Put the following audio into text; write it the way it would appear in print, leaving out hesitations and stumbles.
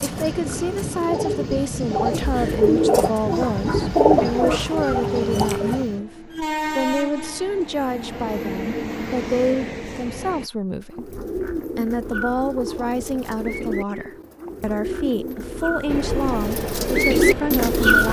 If they could see the sides of the basin or tub in which the ball was, and were sure that they did not move, then they would soon judge by them that they themselves were moving, and that the ball was rising out of the water. At our feet, a full inch long, which had sprung up in the